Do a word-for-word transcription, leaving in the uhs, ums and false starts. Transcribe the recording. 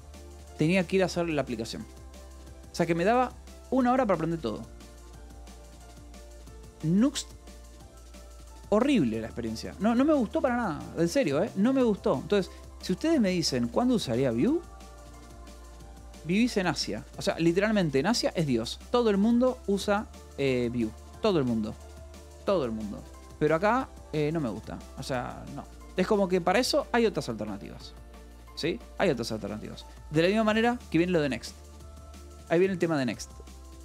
tenía que ir a hacer la aplicación. O sea que me daba una hora para aprender todo. Nuxt, horrible la experiencia. No, no me gustó para nada. En serio, ¿eh? No me gustó. Entonces, si ustedes me dicen ¿cuándo usaría Vue? Vivís en Asia. O sea, literalmente en Asia es Dios. Todo el mundo usa eh, Vue. Todo el mundo. Todo el mundo. Pero acá eh, no me gusta. O sea, no. Es como que para eso hay otras alternativas. ¿Sí? Hay otras alternativas. De la misma manera que viene lo de Next. Ahí viene el tema de Next.